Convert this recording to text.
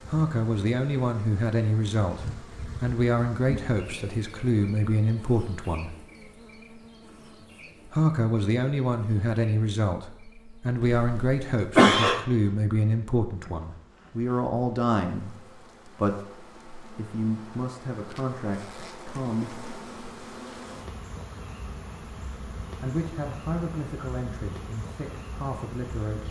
Parker was the only one who had any result, and we are in great hopes that his clue may be an important one. Parker was the only one who had any result, and we are in great hopes that his clue may be an important one. We are all dying, but if you must have a contract, come. And which have hieroglyphical entry in thick half-obliterated